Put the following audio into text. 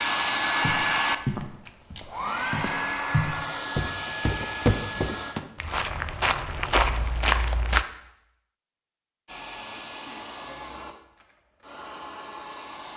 (no speech)